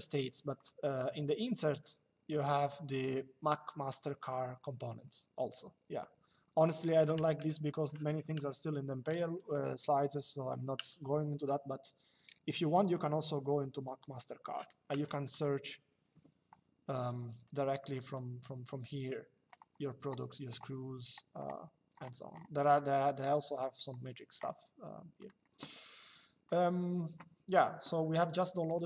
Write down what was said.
states, but in the insert, you have the Mac master car component also. Yeah. Honestly, I don't like this because many things are still in the Imperial sizes, so I'm not going into that. But if you want, you can also go into Mac master car, and you can search directly from here your product, your screws, and so on. They also have some magic stuff here. Yeah, so we have just downloaded